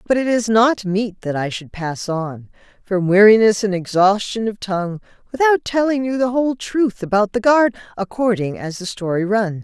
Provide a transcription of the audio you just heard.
But it is not meet that I should pass on, from weariness and exhaustion of tongue, without telling you the whole truth about the guard, according as the story run.